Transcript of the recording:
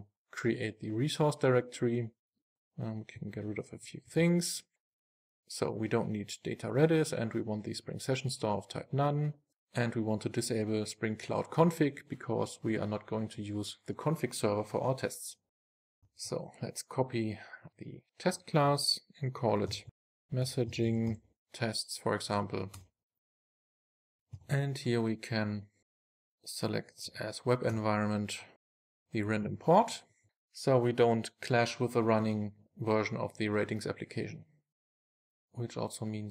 create the resource directory. We can get rid of a few things. So we don't need data Redis, and we want the Spring Session Store of type none. And we want to disable Spring Cloud Config because we are not going to use the config server for our tests. So let's copy the test class and call it messaging tests, for example. And here we can select as web environment the random port, so we don't clash with the running version of the ratings application. Which also means